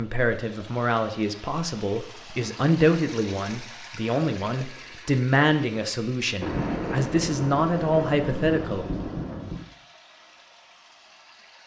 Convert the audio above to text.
imperative of morality is possible is undoubtedly one, the only one, demanding a solution, as this is not at all hypothetical.